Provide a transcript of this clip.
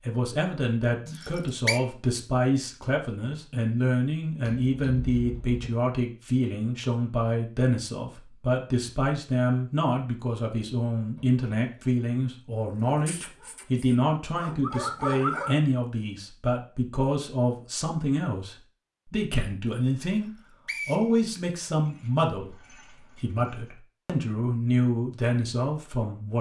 It was evident that Kutuzov despised cleverness and learning and even the patriotic feeling shown by Denisov, but despised them not because of his own intellect, feelings, or knowledge. He did not try to display any of these, but because of something else. "They can't do anything. Always make some muddle," he muttered. Andrew knew Denisov from